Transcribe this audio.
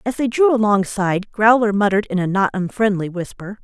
As they drew alongside, Growler muttered in a not unfriendly whisper,